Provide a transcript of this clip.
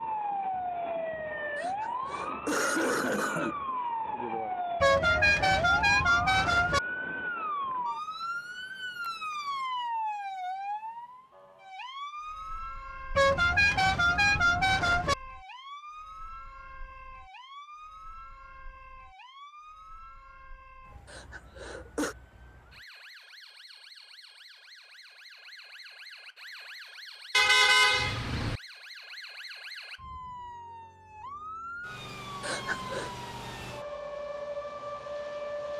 (no speech)